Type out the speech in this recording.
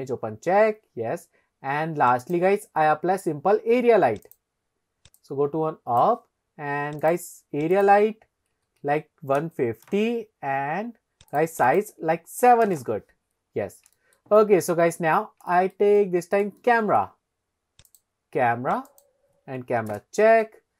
open check, yes. And lastly guys, I apply simple area light. So go to on up and guys area light like 150 and guys size like 7 is good. Yes. Okay, so guys now I take this time camera and camera check.